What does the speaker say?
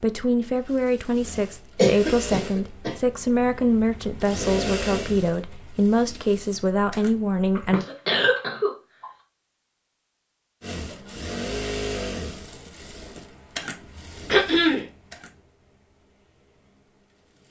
between february 26 and april 2 6 american merchant vessels were torpedoed in most cases without any warning and